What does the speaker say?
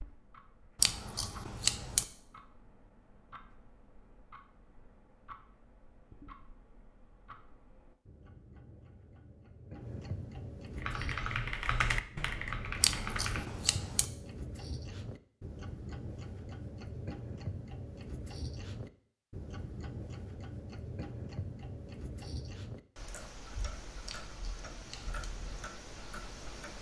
(no speech)